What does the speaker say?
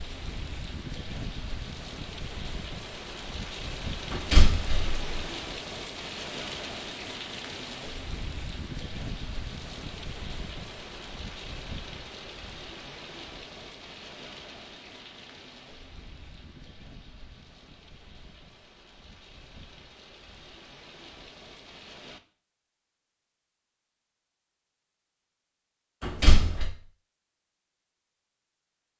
(no speech)